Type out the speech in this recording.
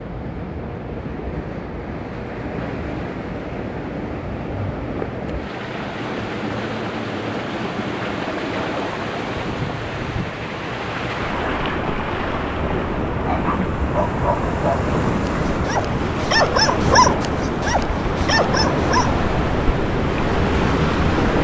(no speech)